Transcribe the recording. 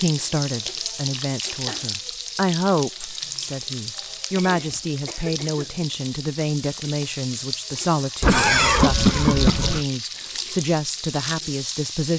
King started and advanced towards her. "I hope," said he, "your Majesty has paid no attention to the vain declamations which the solitude and disgust familiar to kings suggests to the happiest disposition